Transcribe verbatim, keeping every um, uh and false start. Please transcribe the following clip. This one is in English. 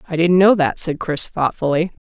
I didn't know that, said Chris thoughtfully.